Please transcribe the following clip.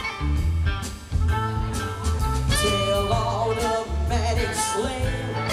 (no speech)